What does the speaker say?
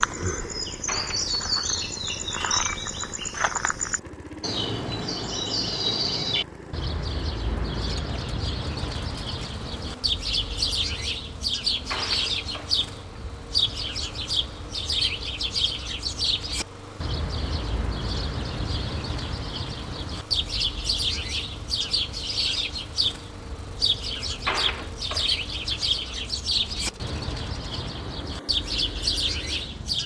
(no speech)